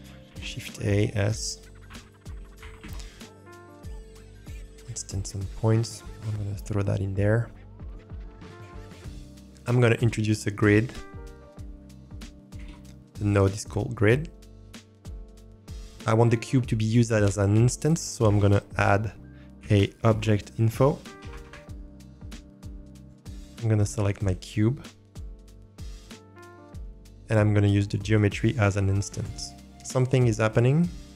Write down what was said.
Shift A, S. Extend some points. I'm going to throw that in there. I'm going to introduce a grid. The node is called grid. I want the cube to be used as an instance, so I'm going to add a object info. I'm going to select my cube. And I'm going to use the geometry as an instance. Something is happening.